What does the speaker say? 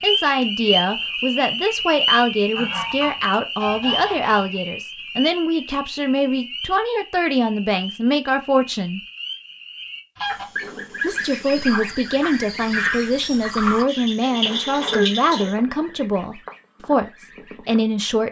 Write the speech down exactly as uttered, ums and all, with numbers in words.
His idea was that this white alligator would scare out all the other alligators, and then we'd capture maybe twenty or thirty on the banks and make our fortune. Mister Fulton was beginning to find his position as a northern man in Charleston rather uncomfortable. Fourth, and in a short